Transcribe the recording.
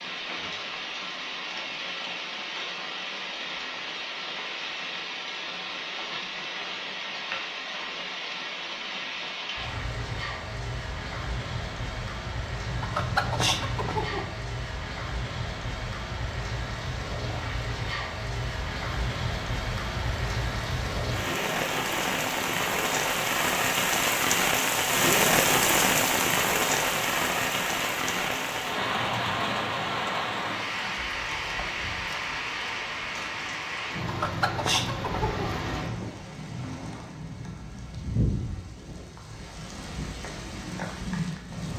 (no speech)